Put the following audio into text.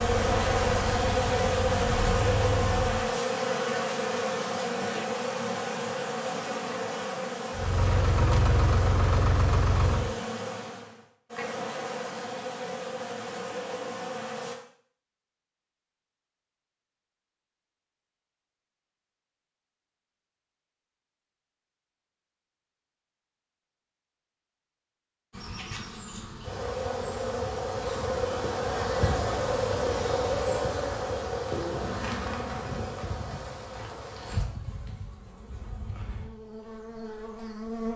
(no speech)